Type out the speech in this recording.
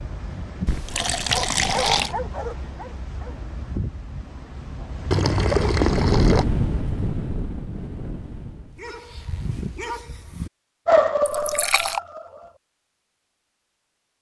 (no speech)